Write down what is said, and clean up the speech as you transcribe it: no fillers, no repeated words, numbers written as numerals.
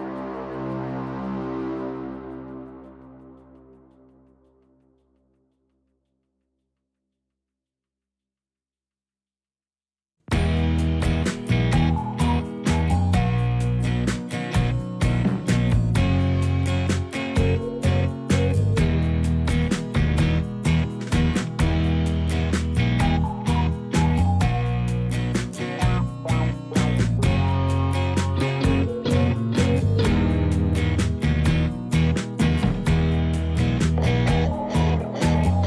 (no speech)